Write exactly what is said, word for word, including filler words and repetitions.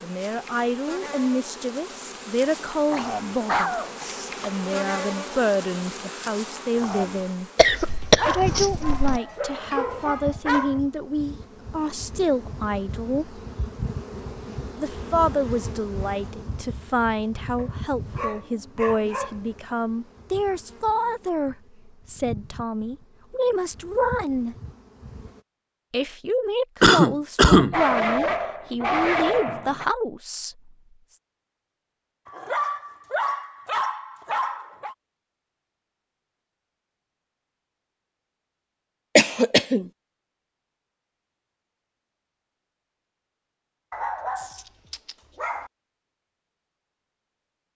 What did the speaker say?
And they're idle and mischievous. They're called boggarts, and they are a burden to the house they live in. But I don't like to have father thinking that we are still idle." The father was delighted to find how helpful his boys had become. "There's father," said Tommy. "We must run." "If you make clothes for Brownie, he will leave the house."